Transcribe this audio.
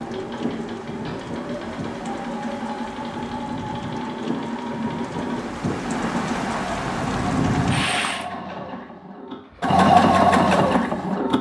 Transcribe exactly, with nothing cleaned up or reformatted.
(no speech)